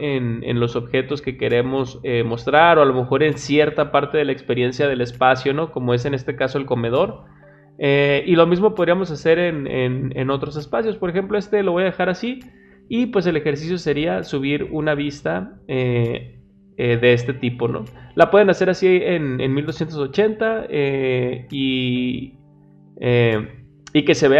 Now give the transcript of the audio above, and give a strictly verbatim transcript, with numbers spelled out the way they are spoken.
en, en los objetos que queremos eh, mostrar, o a lo mejor en cierta parte de la experiencia del espacio, ¿no? Como es en este caso el comedor. Eh, y lo mismo podríamos hacer en, en, en otros espacios. Por ejemplo, este lo voy a dejar así. Y pues el ejercicio sería subir una vista eh, eh, de este tipo, ¿no? La pueden hacer así en, en mil doscientos ochenta eh, y, eh, y que se vea